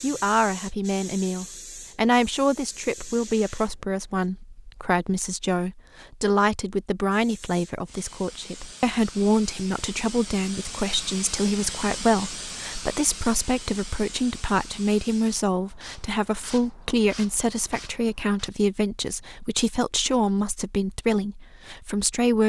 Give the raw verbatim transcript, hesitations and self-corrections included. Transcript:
You are a happy man, Emile, and I am sure this trip will be a prosperous one," cried Missus Joe, delighted with the briny flavour of this courtship. I had warned him not to trouble Dan with questions till he was quite well, but this prospect of approaching departure made him resolve to have a full, clear, and satisfactory account of the adventures which he felt sure must have been thrilling, from stray words